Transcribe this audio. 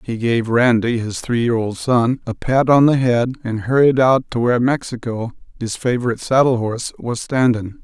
He gave Randy, his 3-year-old son, a pat on the head and hurried out to where Mexico, his favorite saddle horse, was standing.